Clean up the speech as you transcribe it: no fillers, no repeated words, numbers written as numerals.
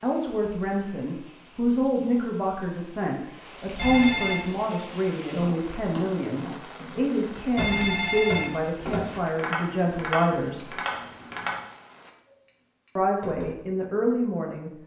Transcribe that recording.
Ellsworth Remsen, whose old Knickerbocker descent atoned for his modest rating at only 10 million, aided Cam used daily by the campfires of the Gentle Riders. Driveway in the early morning